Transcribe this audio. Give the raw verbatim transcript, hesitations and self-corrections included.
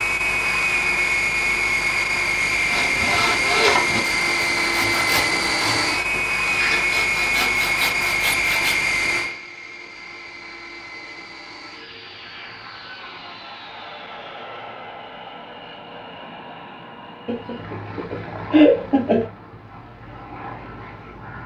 (no speech)